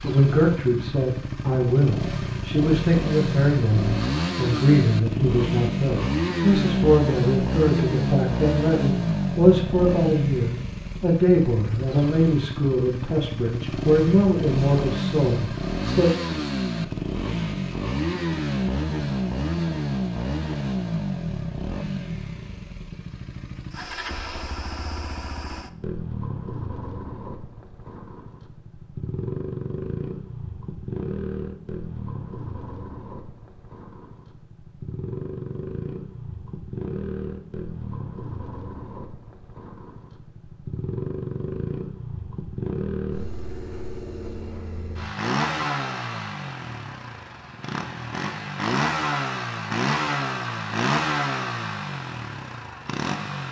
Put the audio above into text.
When Gertrude said, "I will," she was thinking of Ferdinand and grieving that he would not go. Mrs. Morgan referred to the fact that Letty was for about a year a day boarder at a ladies' school in Testbridge, where no immortal soul save